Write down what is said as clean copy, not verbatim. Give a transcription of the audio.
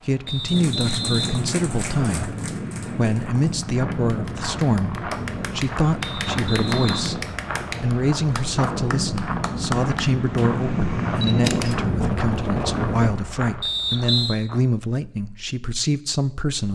He had continued thus for a considerable time, when, amidst the uproar of the storm, she thought she heard a voice, and raising herself to listen, saw the chamber door open, and Annette enter with a countenance wild of fright, and then, by a gleam of lightning, she perceived some person